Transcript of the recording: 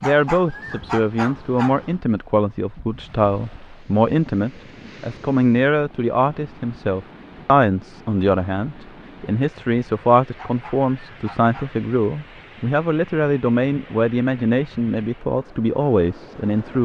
They are both subservient to a more intimate quality of good style, more intimate as coming nearer to the artist himself. Science, on the other hand, in history so far as it conforms to scientific rule, we have a literary domain where the imagination may be thought to be always an intruder.